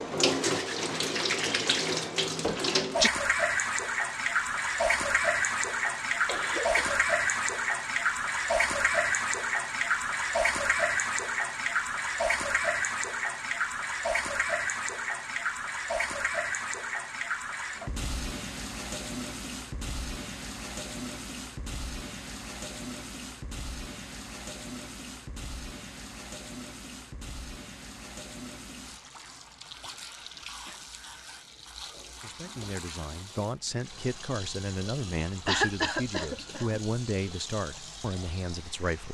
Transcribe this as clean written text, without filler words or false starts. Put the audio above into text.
Respecting their design, Gaunt sent Kit Carson and another man in pursuit of the fugitives, who had one day to start, or in the hands of its rightful